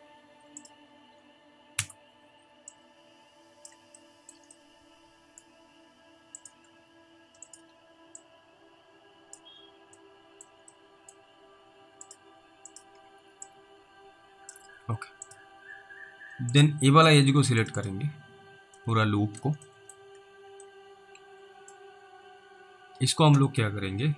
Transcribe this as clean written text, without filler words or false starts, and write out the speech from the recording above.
Okay, then ये वाला as को सिलेक्ट करेंगे पूरा लूप को। इसको हम लोग क्या करेंगे,